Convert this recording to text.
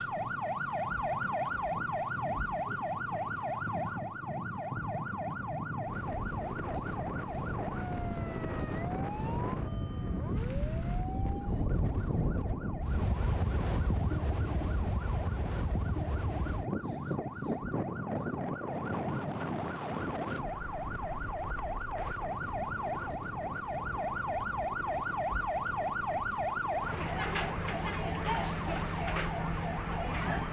(no speech)